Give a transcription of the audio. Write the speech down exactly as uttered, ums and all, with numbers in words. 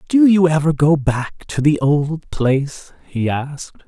"Do you ever go back to the old place?" he asked.